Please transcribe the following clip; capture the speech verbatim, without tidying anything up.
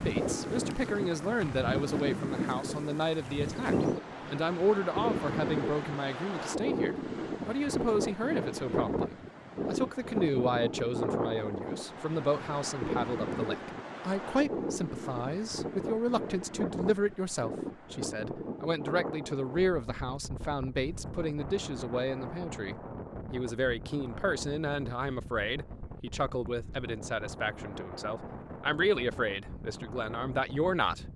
Bates, Mister Pickering has learned that I was away from the house on the night of the attack, and I'm ordered off for having broken my agreement to stay here. How do you suppose he heard of it so promptly? I took the canoe I had chosen for my own use from the boathouse and paddled up the lake. I quite sympathize with your reluctance to deliver it yourself, she said. I went directly to the rear of the house and found Bates putting the dishes away in the pantry. He was a very keen person, and I'm afraid, he chuckled with evident satisfaction to himself, I'm really afraid, Mister Glenarm, that you're not.